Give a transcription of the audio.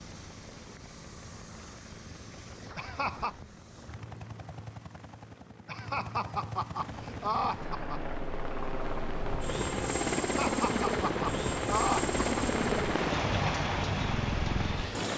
(no speech)